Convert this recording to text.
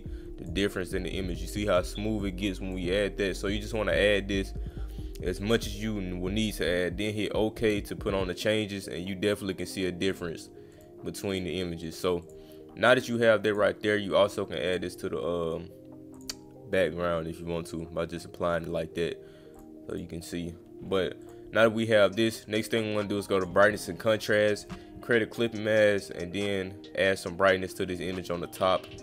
the difference in the image. You see how smooth it gets when we add that. So you just want to add this as much as you will need to add, then hit OK to put on the changes, and you definitely can see a difference between the images. So now that you have that right there, you also can add this to the background if you want to, by just applying it like that, so you can see. But now that we have this, next thing we want to do is go to brightness and contrast, create a clipping mask, and then add some brightness to this image on the top.